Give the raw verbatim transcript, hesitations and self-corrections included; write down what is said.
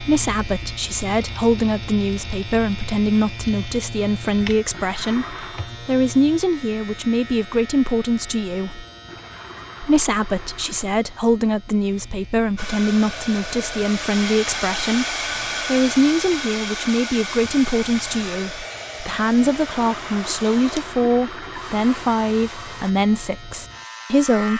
"Miss Abbott," she said, holding out the newspaper and pretending not to notice the unfriendly expression, "there is news in here which may be of great importance to you." "Miss Abbott," she said, holding out the newspaper and pretending not to notice the unfriendly expression, "there is news in here which may be of great importance to you." The hands of the clock moved slowly to four, then five, and then six. His own